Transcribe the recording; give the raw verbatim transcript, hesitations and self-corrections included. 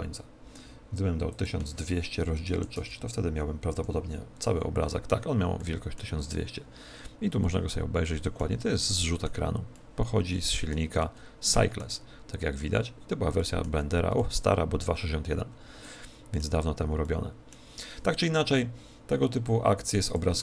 końca. Gdybym dał tysiąc dwieście rozdzielczość, to wtedy miałbym prawdopodobnie cały obrazek. Tak, on miał wielkość tysiąc dwieście. I tu można go sobie obejrzeć dokładnie. To jest zrzut ekranu. Pochodzi z silnika Cycles, tak jak widać. I to była wersja Blendera, o, stara, bo dwa sześćdziesiąt jeden, więc dawno temu robione. Tak czy inaczej, tego typu akcje z obrazkami